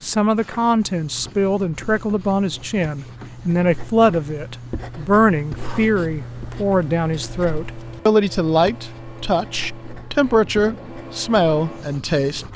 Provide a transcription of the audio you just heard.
Some of the contents spilled and trickled upon his chin, and then a flood of it, burning fury, poured down his throat. Ability to light, touch, temperature, smell, and taste.